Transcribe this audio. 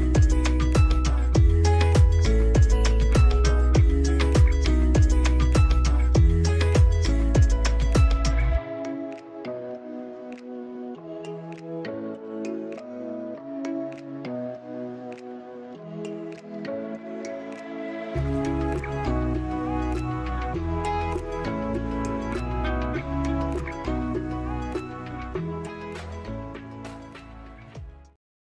(no speech)